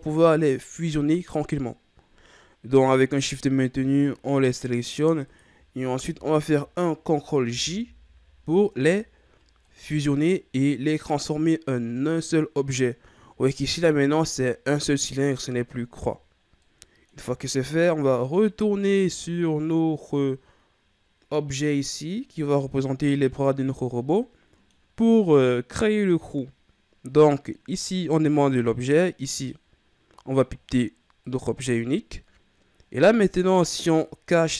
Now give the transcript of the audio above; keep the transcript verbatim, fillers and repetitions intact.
pouvoir les fusionner tranquillement. Donc avec un shift maintenu, on les sélectionne et ensuite on va faire un contrôle J pour les fusionner et les transformer en un seul objet. Vous voyez qu'ici là maintenant c'est un seul cylindre, ce n'est plus croix. Une fois que c'est fait, on va retourner sur notre objet ici qui va représenter les bras de notre robot pour euh, créer le crew. Donc ici on demande l'objet, ici on va piquer notre objet unique. Et là maintenant si on cache